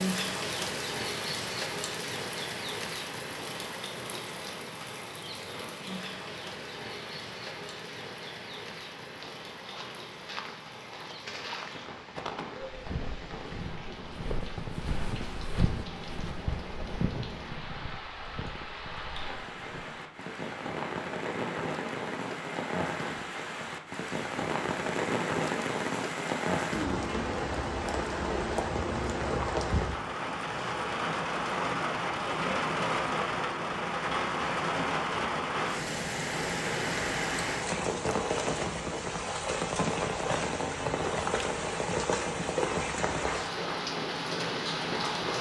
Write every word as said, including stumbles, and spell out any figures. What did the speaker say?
(no speech)